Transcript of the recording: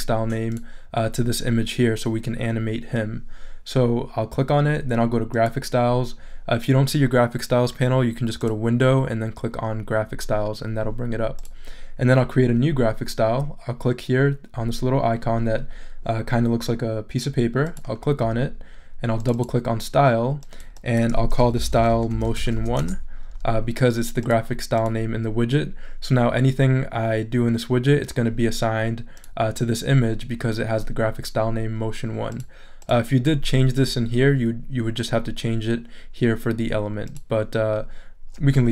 style name to this image here so we can animate him. So I'll click on it, then I'll go to graphic styles. If you don't see your graphic styles panel, you can just go to window and then click on graphic styles, and that'll bring it up. And then I'll create a new graphic style. I'll click here on this little icon that kind of looks like a piece of paper. I'll click on it and I'll double click on style, and I'll call the style motion 1 because it's the graphic style name in the widget. So now anything I do in this widget, it's going to be assigned to this image because it has the graphic style name motion 1. If you did change this in here, you would just have to change it here for the element, but we can leave